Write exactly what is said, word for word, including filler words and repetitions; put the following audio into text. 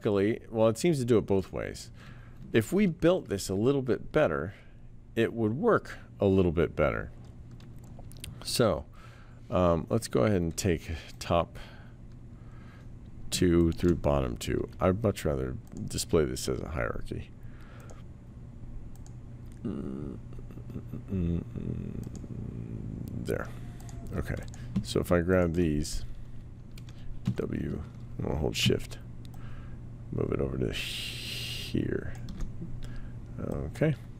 Luckily, well, it seems to do it both ways. If we built this a little bit better, it would work a little bit better. So um, let's go ahead and take top two through bottom two. I'd much rather display this as a hierarchy. There. Okay. So if I grab these, W, and we'll hold shift, move it over to here. Okay.